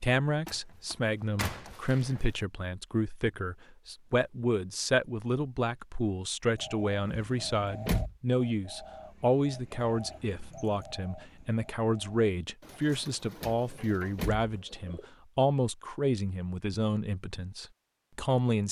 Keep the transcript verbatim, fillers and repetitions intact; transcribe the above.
Tamaracks, sphagnum, crimson pitcher plants grew thicker, wet woods set with little black pools stretched away on every side. No use. Always the coward's if blocked him, and the coward's rage, fiercest of all fury, ravaged him, almost crazing him with his own impotence. Calmly and